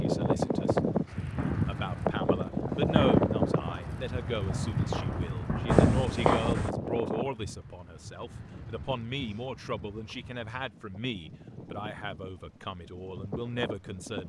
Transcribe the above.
solicitous about Pamela, but no, not I. Let her go as soon as she will. She is a naughty girl who has brought all this upon herself, and upon me more trouble than she can have had from me, but I have overcome it all and will never concern